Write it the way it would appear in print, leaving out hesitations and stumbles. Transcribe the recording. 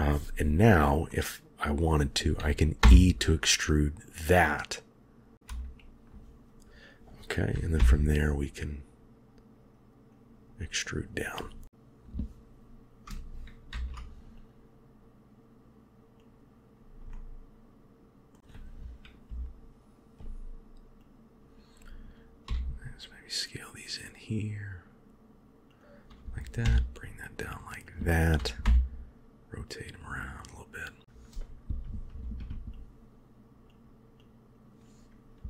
And now, if I wanted to, I can E to extrude that. Okay, and then from there we can extrude down. Let's maybe scale these in here, like that, bring that down like that, rotate them around a little bit.